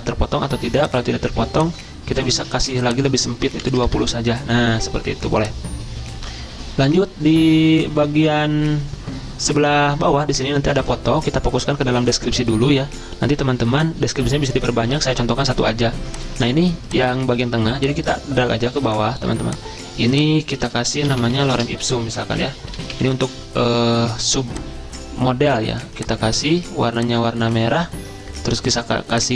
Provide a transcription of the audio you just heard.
terpotong atau tidak. Kalau tidak terpotong, kita bisa kasih lagi lebih sempit, itu 20 saja. Nah, seperti itu boleh. Lanjut di bagian sebelah bawah di sini nanti ada foto, kita fokuskan ke dalam deskripsi dulu ya. Nanti teman-teman deskripsinya bisa diperbanyak, saya contohkan satu aja. Nah, ini yang bagian tengah, jadi kita drag aja ke bawah teman-teman. Ini kita kasih namanya lorem ipsum misalkan ya. Ini untuk sub model ya. Kita kasih warnanya warna merah, terus kita kasih